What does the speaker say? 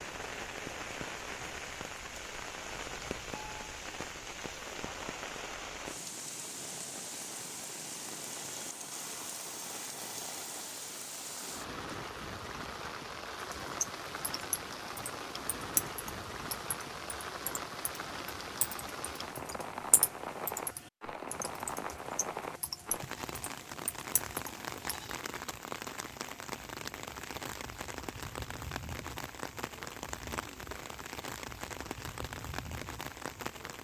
(no speech)